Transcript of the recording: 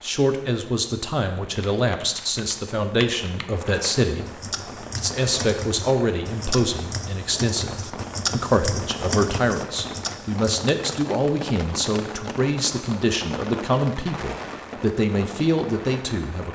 Short as was the time which had elapsed since the foundation of that city, its aspect was already imposing and extensive. The Carthage of her tyrants. We must next do all we can so to raise the condition of the common people that they may feel that they too have a